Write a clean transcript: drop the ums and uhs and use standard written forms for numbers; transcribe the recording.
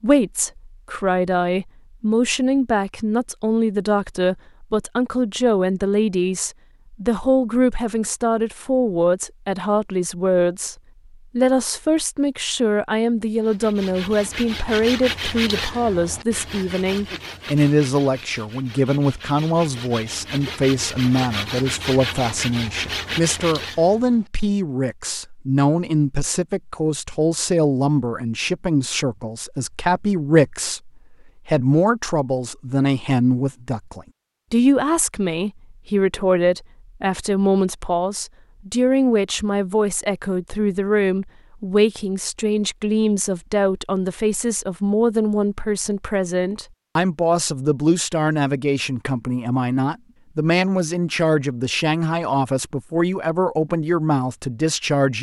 "Wait!" cried I, motioning back not only the doctor, but Uncle Joe and the ladies, the whole group having started forward at Hartley's words. "Let us first make sure I am the yellow domino who has been paraded through the parlors this evening." And it is a lecture when given with Conwell's voice and face and manner that is full of fascination. Mr. Alden P. Ricks, known in Pacific Coast wholesale lumber and shipping circles as Cappy Ricks, had more troubles than a hen with duckling. "Do you ask me?" he retorted, after a moment's pause, during which my voice echoed through the room, waking strange gleams of doubt on the faces of more than one person present. "I'm boss of the Blue Star Navigation Company, am I not? The man was in charge of the Shanghai office before you ever opened your mouth to discharge